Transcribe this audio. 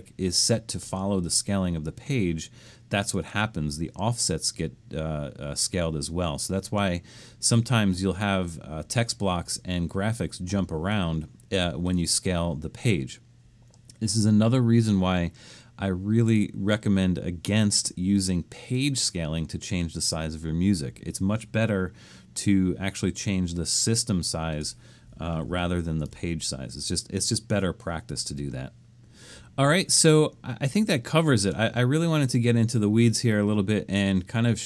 is set to follow the scaling of the page, that's what happens. The offsets get scaled as well. So that's why sometimes you'll have text blocks and graphics jump around when you scale the page. This is another reason why I really recommend against using page scaling to change the size of your music. It's much better to actually change the system size rather than the page size. It's just better practice to do that. All right, so I think that covers it. I really wanted to get into the weeds here a little bit and kind of